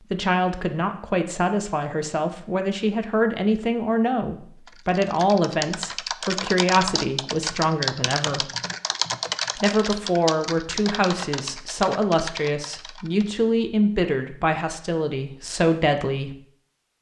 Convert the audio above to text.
The child could not quite satisfy herself whether she had heard anything or no, but at all events, her curiosity was stronger than ever. Never before were two houses so illustrious, mutually embittered by hostility so deadly.